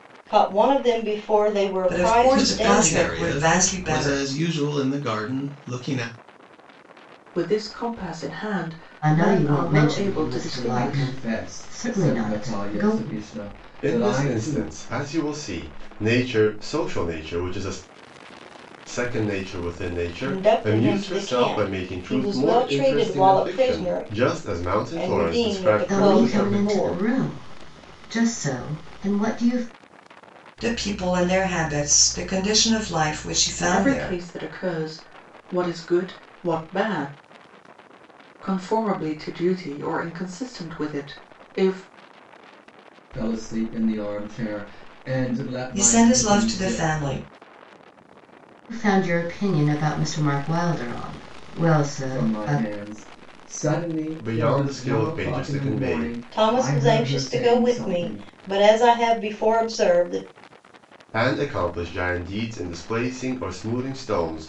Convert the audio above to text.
caught one of them before they were prized was as usual in the garden, looking at. With this compass in hand, I know you are not able to distinguish. Certainly not. Go. In this instance, as you will see, nature, social nature, which is a second nature within nature, amused herself by making truth more interesting than fiction, just as Mountain Florence described her coming into the room. Just so. And what do you... The people and their habits, the condition of life which she found there. In every case that occurs, what is good, what bad, conformably to duty or inconsistent with it, if... Fell asleep in the armchair and left. He sent his love to the family. You found your opinion about Mr. Mark Wilder on. Well, sir. From my hands. Suddenly, beyond the skill of pages to convey. Thomas was anxious to go with me, but as I have before observed, and accomplish giant deeds in displacing or smoothing stones,